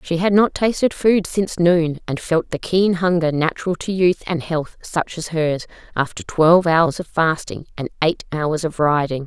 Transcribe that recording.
She had not tasted food since noon and felt the keen hunger natural to youth and health such as hers after 12 hours of fasting and 8 hours of riding.